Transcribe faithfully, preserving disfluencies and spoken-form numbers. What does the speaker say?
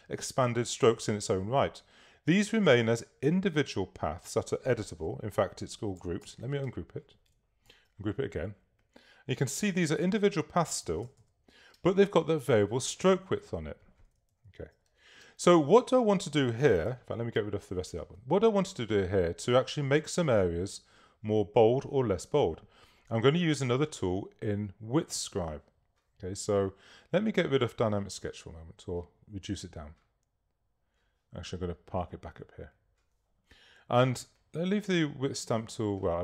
expanded strokes in its own right. These remain as individual paths that are editable. In fact, it's all grouped. Let me ungroup it. Ungroup it again. And you can see these are individual paths still, but they've got the variable stroke width on it. Okay. So what do I want to do here? In fact, let me get rid of the rest of that one. What do I want to do here to actually make some areas more bold or less bold? I'm going to use another tool in Width Scribe. Okay, so let me get rid of Dynamic Sketch for a moment, or reduce it down. Actually, I'm going to park it back up here. And I leave the width stamp tool, well,